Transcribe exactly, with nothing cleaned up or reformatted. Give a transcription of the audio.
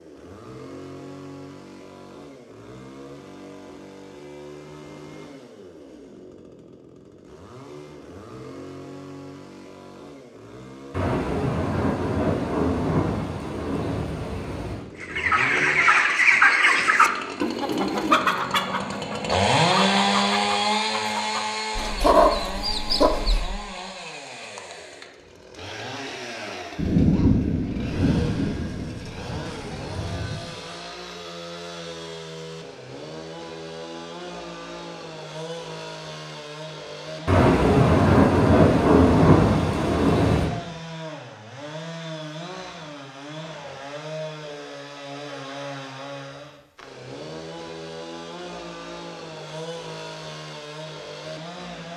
(no speech)